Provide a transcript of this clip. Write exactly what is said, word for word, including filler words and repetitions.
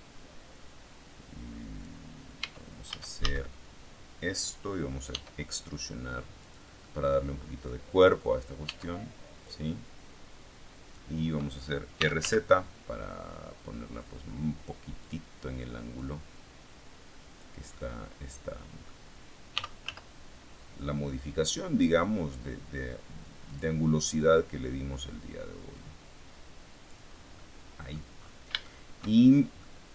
Vamos a hacer esto y vamos a extrusionar para darle un poquito de cuerpo a esta cuestión, ¿sí? Y vamos a hacer R Z para ponerla pues un poquitito en el ángulo que está esta la modificación, digamos, de, de, de angulosidad que le dimos el día de hoy. Ahí. Y